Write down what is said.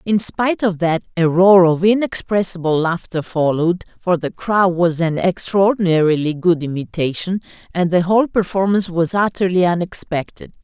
In spite of that, a roar of inexpressible laughter followed, for the crow was an extraordinarily good imitation, and the whole performance was utterly unexpected.